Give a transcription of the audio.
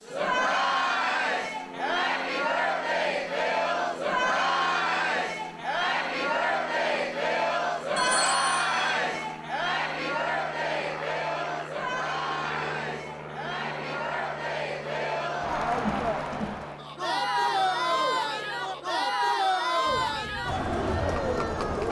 (no speech)